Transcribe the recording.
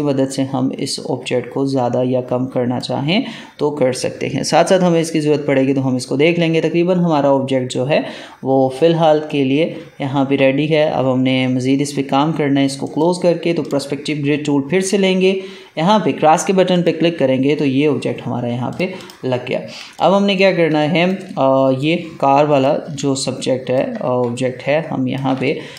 मदद से हम इस ऑब्जेक्ट को ज़्यादा या कम करना चाहें तो कर सकते हैं। साथ साथ हमें इसकी ज़रूरत पड़ेगी तो हम इसको देख लेंगे। तकरीबन हमारा ऑब्जेक्ट जो है वो फ़िलहाल के लिए यहाँ पे रेडी है। अब हमने मज़ीद इस पर काम करना है। इसको क्लोज़ करके तो पर्सपेक्टिव ग्रिड टूल फिर से लेंगे, यहाँ पे क्रॉस के बटन पे क्लिक करेंगे तो ये ऑब्जेक्ट हमारा यहाँ पे लग गया। अब हमने क्या करना है, ये कार वाला जो सब्जेक्ट है ऑब्जेक्ट है, हम यहाँ पे